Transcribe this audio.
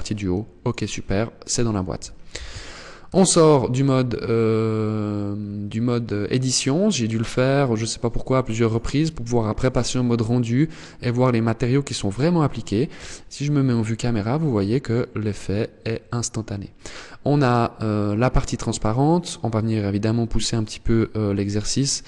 partie du haut. Ok, super, c'est dans la boîte. On sort du mode édition. J'ai dû le faire, je sais pas pourquoi, à plusieurs reprises pour pouvoir après passer en mode rendu et voir les matériaux qui sont vraiment appliqués. Si je me mets en vue caméra, vous voyez que l'effet est instantané. On a la partie transparente. On va venir évidemment pousser un petit peu l'exercice